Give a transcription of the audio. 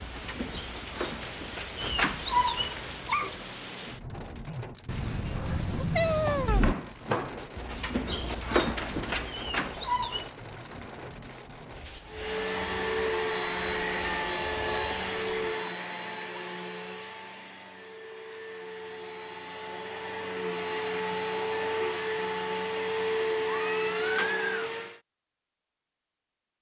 (no speech)